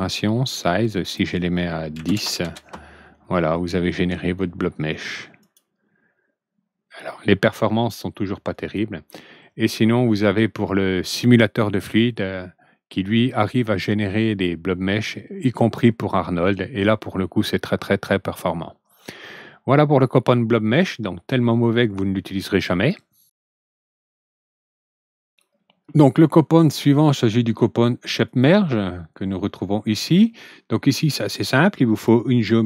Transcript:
size, si je les mets à 10, voilà, vous avez généré votre blob mesh. Alors, les performances sont toujours pas terribles. Et sinon, vous avez pour le simulateur de fluide qui, lui, arrive à générer des blob mesh, y compris pour Arnold. Et là, pour le coup, c'est très, très, très performant. Voilà pour le copain de blob mesh, donc tellement mauvais que vous ne l'utiliserez jamais. Donc le coupon suivant, il s'agit du coupon ShapeMerge que nous retrouvons ici. Donc ici, c'est assez simple, il vous faut une géométrie